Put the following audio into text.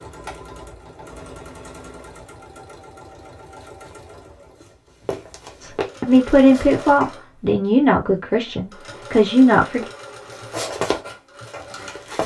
Me put in pitfall, then you not good Christian, 'cause you not forgive.